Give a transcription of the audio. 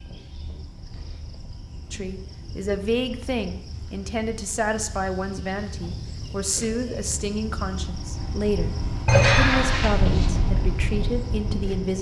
is a vague thing intended to satisfy one's vanity or soothe a stinging conscience. Later, a hideous providence had retreated into the invisible